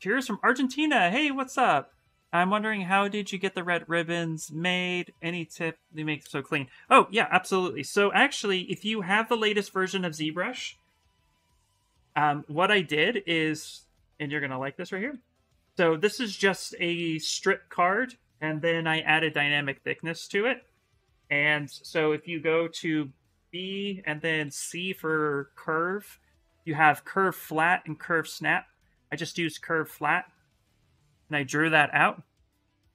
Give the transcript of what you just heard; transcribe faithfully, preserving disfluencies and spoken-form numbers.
Cheers from Argentina. Hey, what's up? I'm wondering, how did you get the red ribbons made? Any tip to make so clean? Oh, yeah, absolutely. So actually, if you have the latest version of ZBrush, um, what I did is, and you're going to like this right here. So this is just a strip card, and then I added dynamic thickness to it. And so if you go to B and then C for curve, you have curve flat and curve snap. I just used curve flat, and I drew that out.